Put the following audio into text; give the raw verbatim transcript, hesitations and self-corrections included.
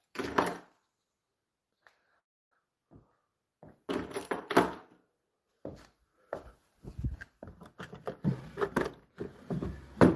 (no speech)